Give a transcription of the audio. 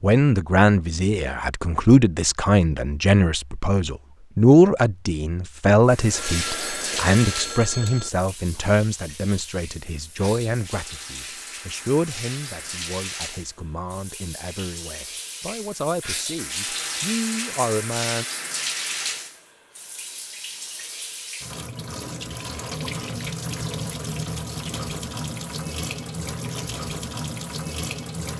When the Grand Vizier had concluded this kind and generous proposal, Nur ad-Din fell at his feet, and expressing himself in terms that demonstrated his joy and gratitude, assured him that he was at his command in every way. By what I perceive, you are a man.